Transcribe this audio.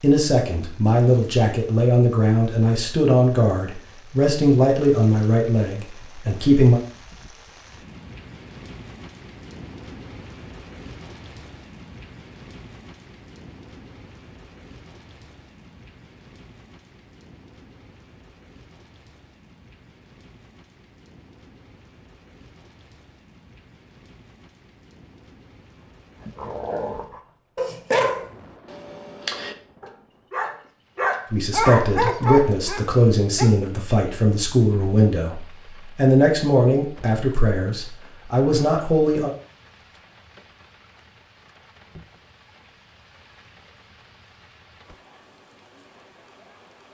In a second my little jacket lay on the ground, and I stood on guard, resting lightly on my right leg and keeping my we suspected, witnessed the closing scene of the fight from the schoolroom window. And the next morning, after prayers, I was not wholly